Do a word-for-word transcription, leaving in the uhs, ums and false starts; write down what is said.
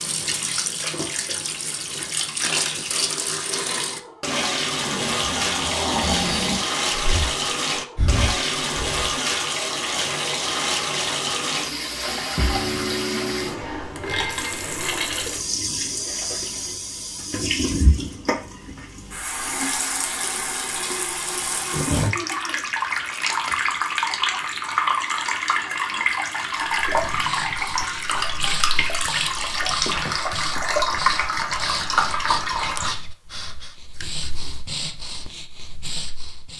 (no speech)